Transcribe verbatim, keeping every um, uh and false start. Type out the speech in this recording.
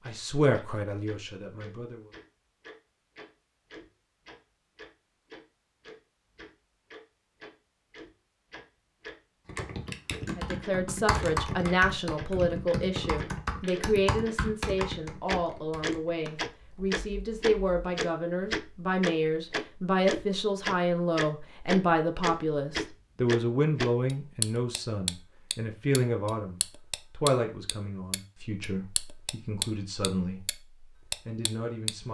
I swear, cried Alyosha, that my brother will... declared suffrage a national political issue. They created a sensation all along the way, received as they were by governors, by mayors, by officials high and low, and by the populace. There was a wind blowing and no sun, and a feeling of autumn. Twilight was coming on. Future, he concluded suddenly, and did not even smile.